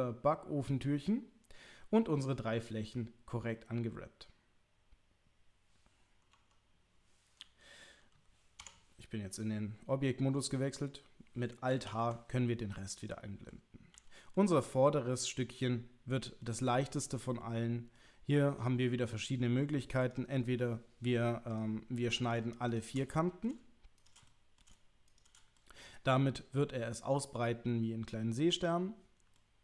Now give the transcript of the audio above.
Backofentürchen und unsere 3 Flächen korrekt angewrappt. Ich bin jetzt in den Objektmodus gewechselt. Mit Alt-H können wir den Rest wieder einblenden. Unser vorderes Stückchen wird das leichteste von allen. Hier haben wir wieder verschiedene Möglichkeiten. Entweder wir schneiden alle 4 Kanten. Damit wird er es ausbreiten wie einen kleinen Seestern.